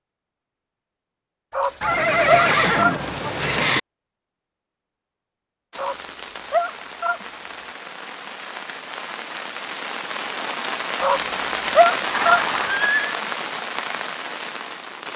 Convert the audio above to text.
(no speech)